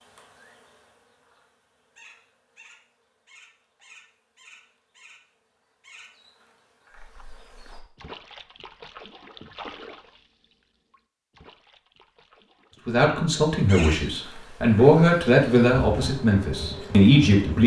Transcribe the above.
Without consulting her wishes and bore her to that villa opposite Memphis in Egypt.